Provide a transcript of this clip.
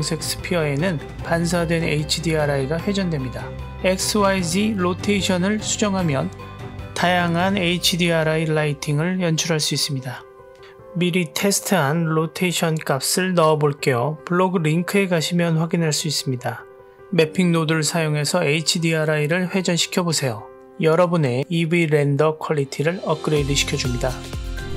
색 스피어에는 반사된 HDRI가 회전됩니다. XYZ 로테이션을 수정하면 다양한 HDRI 라이팅을 연출할 수 있습니다. 미리 테스트한 로테이션 값을 넣어 볼게요. 블로그 링크에 가시면 확인할 수 있습니다. 매핑 노드를 사용해서 HDRI를 회전시켜 보세요. 여러분의 EV 렌더 퀄리티를 업그레이드 시켜줍니다.